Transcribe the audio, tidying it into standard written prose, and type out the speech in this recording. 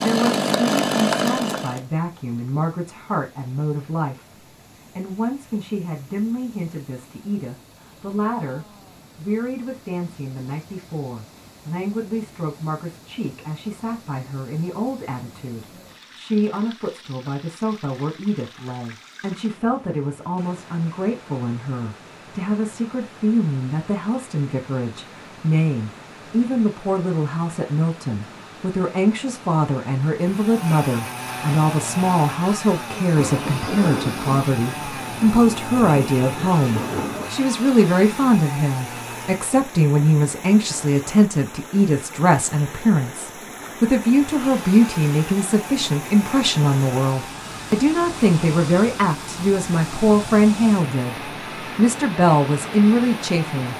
There was a sweet, unsatisfied vacuum in Margaret's heart and mode of life, and once when she had dimly hinted this to Edith, the latter, wearied with dancing the night before, languidly stroked Margaret's cheek as she sat by her in the old attitude, she on a footstool by the sofa where Edith lay, and she felt that it was almost ungrateful in her to have a secret feeling that the Helston vicarage, nay, even the poor little house at Milton, with her anxious father and her invalid mother, and all the small household cares of comparative poverty, imposed her idea of home. She was really very fond of him, excepting when he was anxiously attentive to Edith's dress and appearance, with a view to her beauty making a sufficient impression on the world. I do not think they were very apt to do as my poor friend Hale did. Mr. Bell was inwardly chafing